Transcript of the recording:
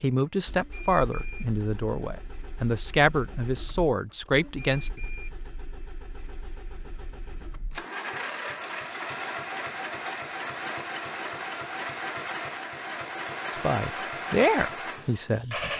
He moved a step farther into the doorway, and the scabbard of his sword scraped against it. "There," he said.